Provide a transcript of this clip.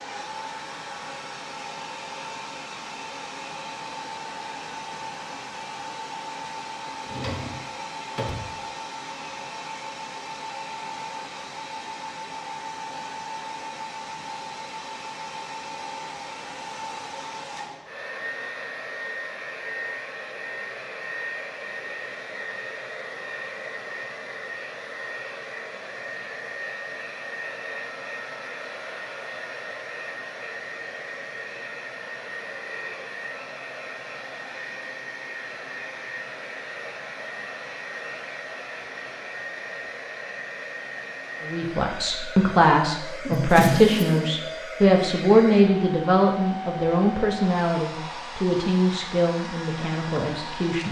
Reflex class of practitioners who have subordinated the development of their own personality to attaining skill in mechanical execution.